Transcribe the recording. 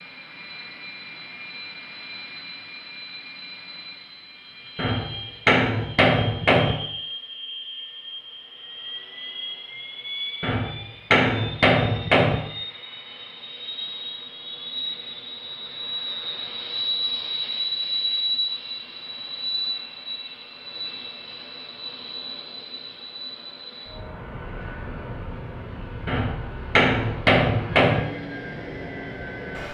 (no speech)